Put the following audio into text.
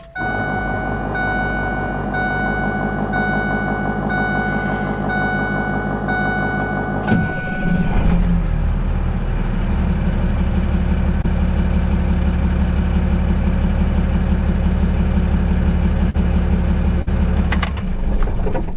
(no speech)